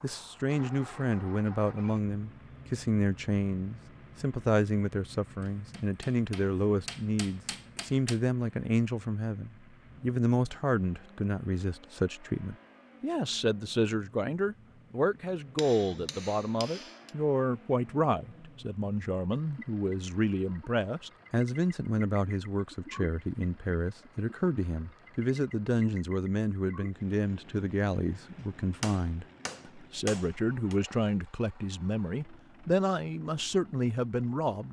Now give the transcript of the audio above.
this strange new friend who went about among them, kissing their chains, sympathizing with their sufferings, and attending to their lowest needs, seemed to them like an angel from heaven. Even the most hardened could not resist such treatment. "Yes," said the scissors grinder. "Work has gold at the bottom of it." "You're quite right," said Moncharmin, who was really impressed. As Vincent went about his works of charity in Paris, it occurred to him to visit the dungeons where the men who had been condemned to the galleys were confined. Said Richard, who was trying to collect his memory, "Then I must certainly have been robbed